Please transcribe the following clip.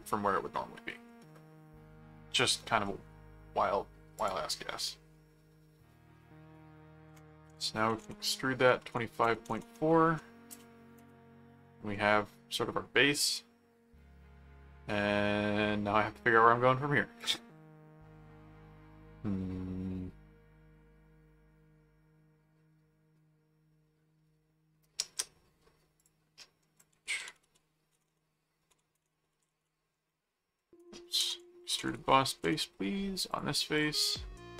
from where it would normally be. Just kind of a wild-ass guess. So now we can extrude that 25.4. We have sort of our base. And now I have to figure out where I'm going from here. Oops. Extruded boss base, please, on this face.